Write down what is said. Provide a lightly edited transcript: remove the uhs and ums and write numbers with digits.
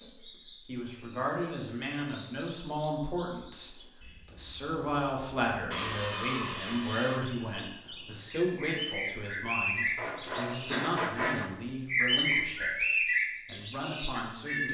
He was regarded as a man of no small importance. The servile flattery that awaited him wherever he went was so grateful to his mind that he could not willingly relinquish it, and run upon certain